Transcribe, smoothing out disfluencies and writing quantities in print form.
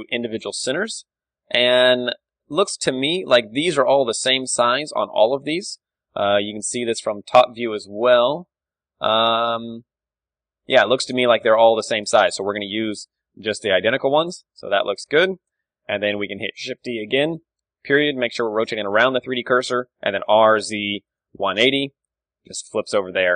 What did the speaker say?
individual centers. And looks to me like these are all the same size on all of these. You can see this from top view as well. Yeah, it looks to me like they're all the same size. So we're going to use just the identical ones. So that looks good. And then we can hit Shift-D again, period, make sure we're rotating around the 3D cursor, and then RZ 180 just flips over there.